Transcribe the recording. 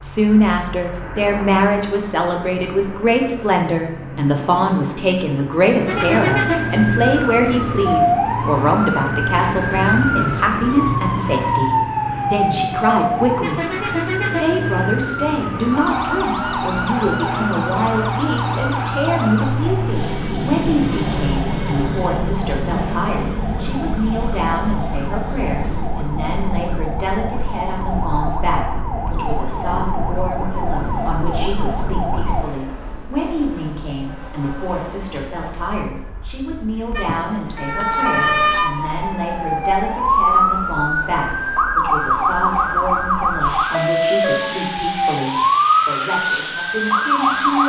Soon after, their marriage was celebrated with great splendor, and the Faun was taken the greatest care of, and played where he pleased, or roamed about the castle grounds in happiness and safety. Then she cried quickly, "Stay, brother, stay! Do not drink, or you will become a wild beast and tear me to pieces." When evening came, and the poor sister felt tired, she would kneel down and say her prayers, and then lay her delicate head on the Faun's back, which was a soft, warm pillow on which she could sleep peacefully. When evening came, and the poor sister felt tired, she would kneel down and say her prayers, and then lay her delicate head on the Faun's back, which was a soft, warm pillow on which she could sleep peacefully. "The wretches have been skinned too